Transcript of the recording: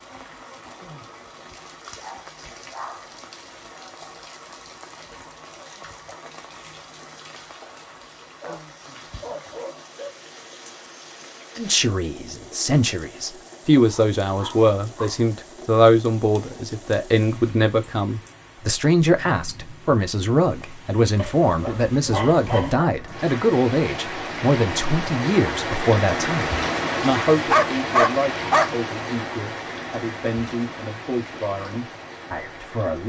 Centuries and centuries. Few as those hours were, they seemed to those on board as if their end would never come. The stranger asked for Mrs. Rugg, and was informed that Mrs. Rugg had died at a good old age, more than 20 years before that time. And I hope that equal life over equal, added Benji and a voice firing. For a